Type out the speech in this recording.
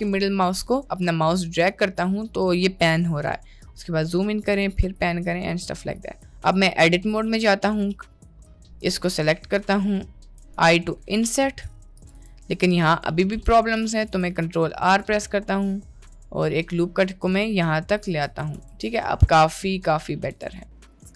Middle mouse को अपना mouse drag करता हूँ तो ये पैन हो रहा है, उसके बाद जूम इन करें, फिर पैन करें एंड स्टफ लाइक दैट। अब मैं एडिट मोड में जाता हूँ, इसको सेलेक्ट करता हूँ, आई टू इंसर्ट, लेकिन यहाँ अभी भी प्रॉब्लम्स हैं तो मैं कंट्रोल आर प्रेस करता हूँ और एक लूप कट को मैं यहाँ तक ले आता हूँ। ठीक है, अब काफ़ी बेटर है।